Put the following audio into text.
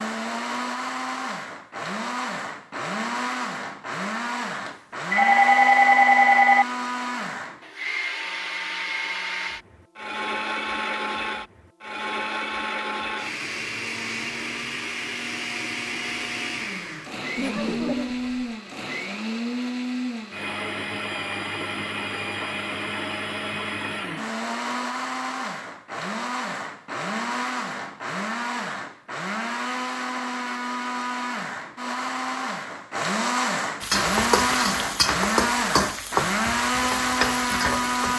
(no speech)